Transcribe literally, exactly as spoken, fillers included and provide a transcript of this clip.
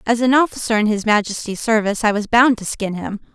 As an officer in His Majesty's service, I was bound to skin him.